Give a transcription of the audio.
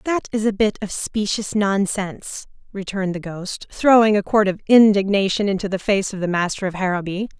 "That is a bit of specious nonsense," returned the ghost, throwing a quart of indignation into the face of the Master of Harrowby.